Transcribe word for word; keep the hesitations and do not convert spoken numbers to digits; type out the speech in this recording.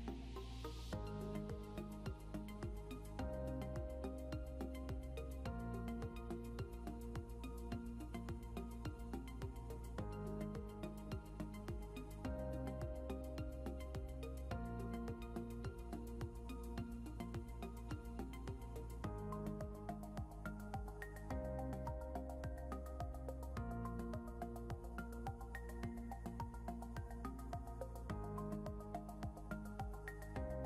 (no speech)